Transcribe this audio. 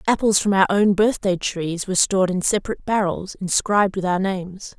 Apples from our own birthday trees were stored in separate barrels inscribed with our names.